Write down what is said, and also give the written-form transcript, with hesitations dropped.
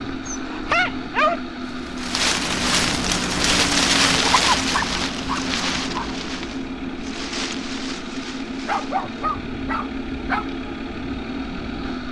(no speech)